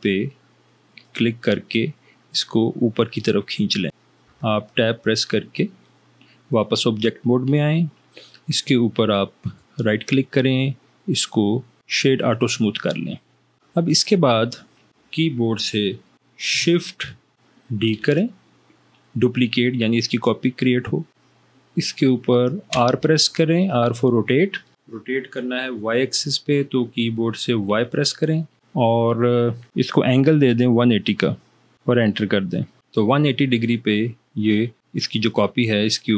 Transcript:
पे क्लिक करके इसको ऊपर की तरफ खींच लें। आप टैब प्रेस करके वापस ऑब्जेक्ट मोड में आएँ। इसके ऊपर आप राइट क्लिक करें, इसको शेड ऑटो स्मूथ कर लें। अब इसके बाद कीबोर्ड से शिफ्ट डी करें, डुप्लीकेट यानी इसकी कॉपी क्रिएट हो। इसके ऊपर आर प्रेस करें, आर फॉर रोटेट। रोटेट करना है वाई एक्सिस पे, तो कीबोर्ड से वाई प्रेस करें और इसको एंगल दे दें 180 का और एंटर कर दें। तो 180 डिग्री पे ये इसकी जो कॉपी है इसकी